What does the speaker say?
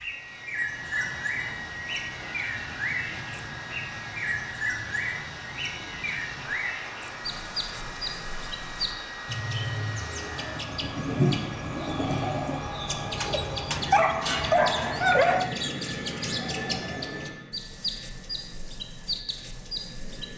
(no speech)